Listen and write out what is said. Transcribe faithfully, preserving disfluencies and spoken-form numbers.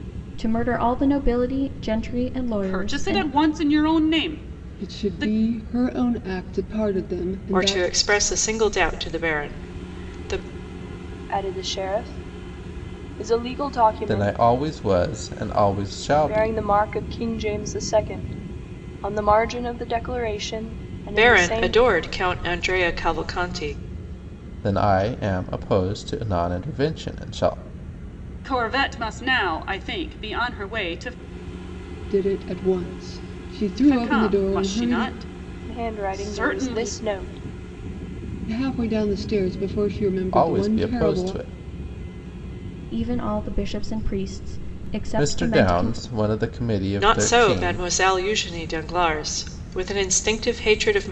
To murder all the nobility, gentry, and lawyers. Purchase it at once in your own name. It should the... be her own act that parted them. Or to express a single doubt to the Baron. The... added the sheriff, is a legal document. Then I always was, and always shall be. Bearing the mark of King James the Second. On the margin of the declaration, and Baron same... adored Count Andrea Cavalcanti. Then I am opposed to non-intervention, and shall... Corvette must now, I think, be on her way to... Did it at once. She threw open come, the door must and she not? The handwriting was this note. Halfway down the stairs before she remembered always the one be opposed terrible... to it. Even all the bishops and priests, except Mister Downs, one of the committee of Not thirteen. So, Mademoiselle Eugenie Danglars, with an instinctive hatred of